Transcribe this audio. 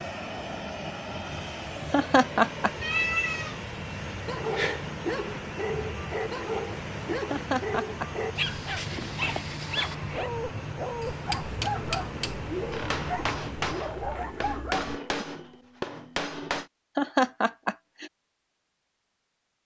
(no speech)